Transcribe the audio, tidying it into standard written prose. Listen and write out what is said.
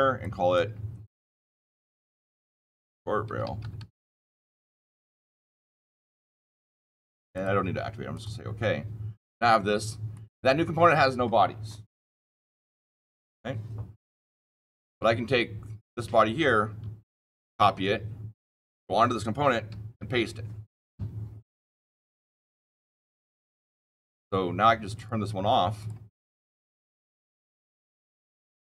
and call it short rail. And I don't need to activate. I'm just going to say OK. Now I have this. That new component has no bodies. Okay. But I can take this body here, copy it, go onto this component, and paste it. So now I can just turn this one off.